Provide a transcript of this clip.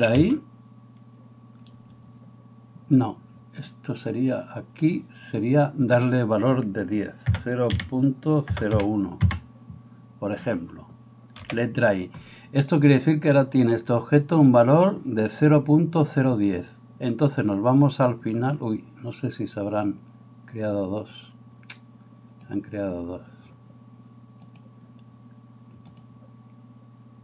ahí. No, esto sería aquí, sería darle valor de 10, 0.01, por ejemplo, letra I. Esto quiere decir que ahora tiene este objeto un valor de 0.010. Entonces nos vamos al final. Uy, no sé si se habrán creado dos. Han creado dos.